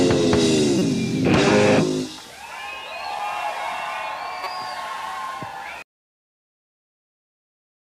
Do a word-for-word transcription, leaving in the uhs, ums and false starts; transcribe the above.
(no speech)